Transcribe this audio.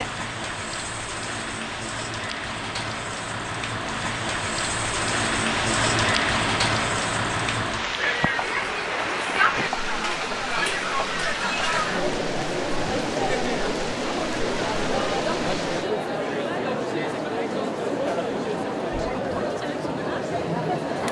(no speech)